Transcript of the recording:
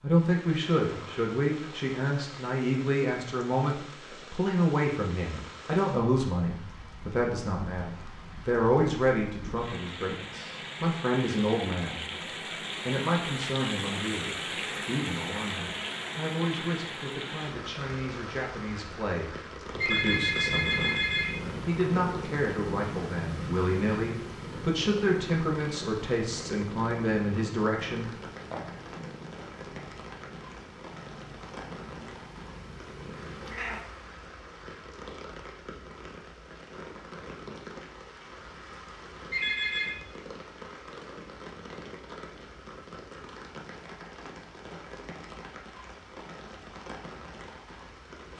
I don't think we should we? She asked naively after a moment, pulling away from him. I don't know whose money, but that does not matter. They are always ready to trumpet his greatness. My friend is an old man, and it might concern him unduly, even alarm him. I have always wished that the kind of Chinese or Japanese play produced something. He did not care to rifle them willy-nilly, but should their temperaments or tastes incline them in his direction,